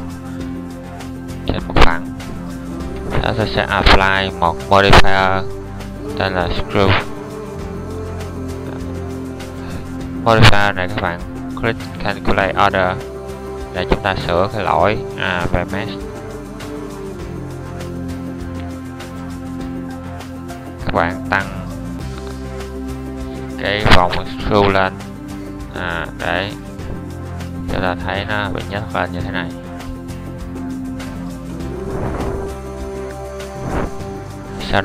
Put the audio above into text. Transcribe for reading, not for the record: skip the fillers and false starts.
chết một phẳng. Ta sẽ apply một modifier tên là screw. Modifier này các bạn click calculate order để chúng ta sửa cái lỗi về mesh. Các bạn tăng cái vòng screw lên để chúng ta thấy nó bị nhấc lên như thế này.